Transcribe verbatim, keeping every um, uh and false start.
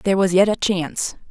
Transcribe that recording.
There was yet a chance.